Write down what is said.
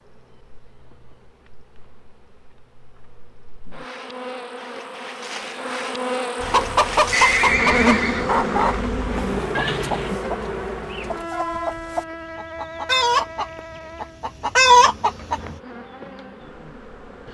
(no speech)